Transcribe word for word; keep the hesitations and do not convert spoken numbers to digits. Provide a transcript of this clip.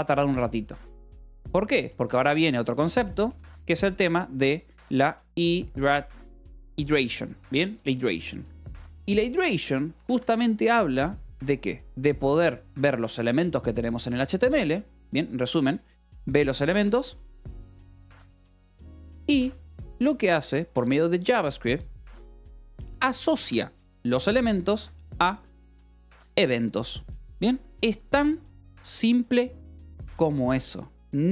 a tardar un ratito. ¿Por qué? Porque ahora viene otro concepto, que es el tema de la iteration. ¿Bien? La iteration. Y la iteration justamente habla de qué? De poder ver los elementos que tenemos en el H T M L. Bien, en resumen, ve los elementos. Y lo que hace, por medio de JavaScript, asocia los elementos a eventos. Bien, es tan simple como eso.